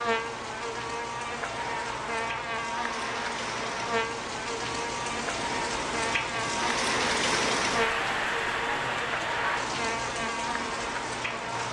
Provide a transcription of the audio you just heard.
(no speech)